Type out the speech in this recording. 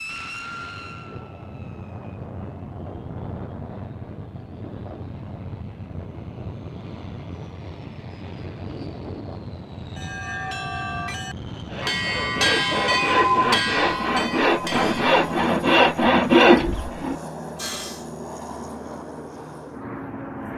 (no speech)